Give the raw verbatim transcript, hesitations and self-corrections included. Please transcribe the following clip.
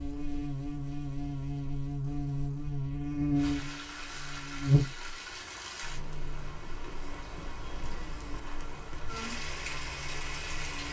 (no speech)